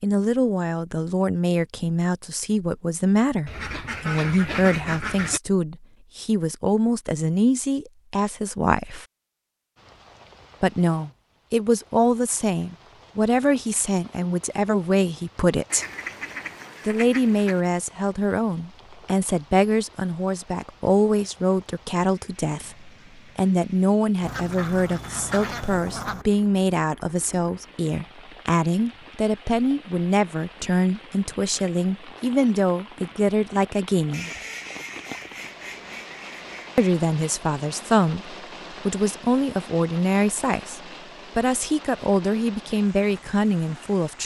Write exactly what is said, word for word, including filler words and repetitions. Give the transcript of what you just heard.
In a little while, the Lord Mayor came out to see what was the matter, and when he heard how things stood, he was almost as uneasy as his wife. But no, it was all the same, whatever he said and whichever way he put it. The Lady Mayoress held her own, and said beggars on horseback always rode their cattle to death, and that no one had ever heard of a silk purse being made out of a sow's ear, adding that a penny would never turn into a shilling, even though it glittered like a guinea. Larger than his father's thumb, which was only of ordinary size, but as he got older he became very cunning and full of